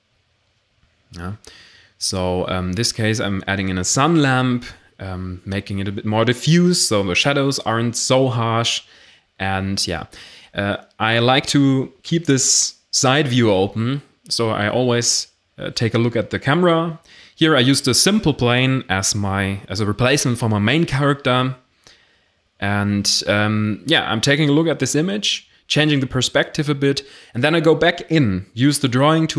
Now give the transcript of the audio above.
So in this case, I'm adding in a sun lamp, making it a bit more diffuse, so the shadows aren't so harsh. And yeah, I like to keep this side view open, so I always take a look at the camera. Here I used a simple plane as a replacement for my main character. And yeah, I'm taking a look at this image, changing the perspective a bit, and then I go back in, use the drawing tool